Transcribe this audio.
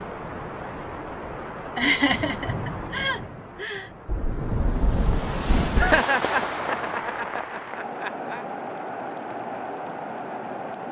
(no speech)